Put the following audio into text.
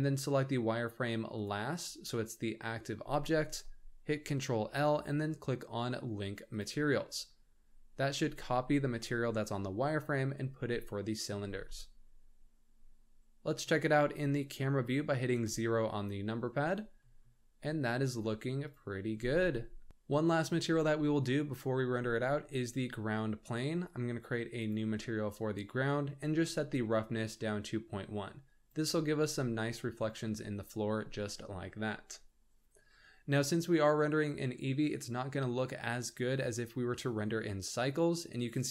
and then select the wireframe last, so it's the active object, hit Ctrl-L, and then click on Link Materials. That should copy the material that's on the wireframe and put it for the cylinders. Let's check it out in the camera view by hitting 0 on the number pad, and that is looking pretty good. One last material that we will do before we render it out is the ground plane. I'm going to create a new material for the ground and just set the roughness down to 0.1. This will give us some nice reflections in the floor just like that. Now, since we are rendering in Eevee, it's not going to look as good as if we were to render in Cycles, and you can see